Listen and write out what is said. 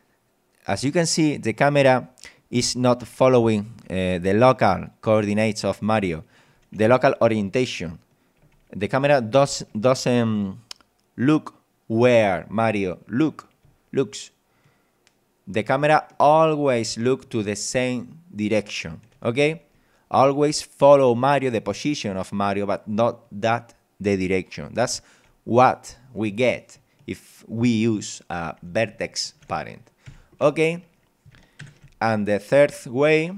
As you can see, the camera is not following the local coordinates of Mario, the local orientation. The camera doesn't look where Mario looks. The camera always looks to the same direction, okay? Always follow Mario, the position of Mario, but not the direction. That's what we get if we use a vertex parent, okay? And the third way